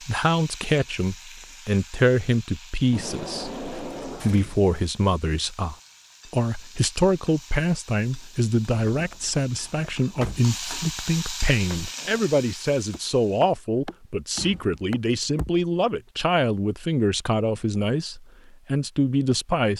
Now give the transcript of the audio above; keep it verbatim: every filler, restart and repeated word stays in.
The hounds catch him and tear him to pieces before his mother's eyes. Our historical pastime is the direct satisfaction of inflicting pain. Everybody says it's so awful, but secretly they simply love it. Child with fingers cut off is nice and to be despised.